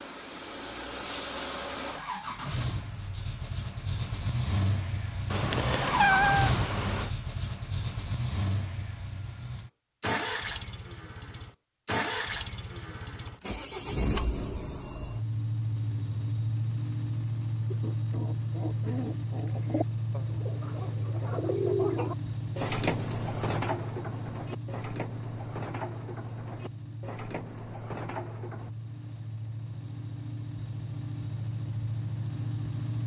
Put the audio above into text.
(no speech)